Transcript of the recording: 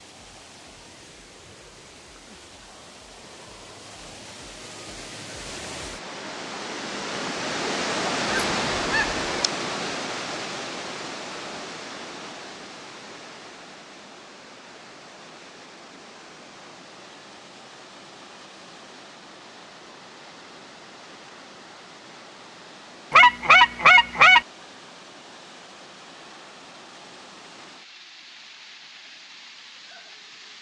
(no speech)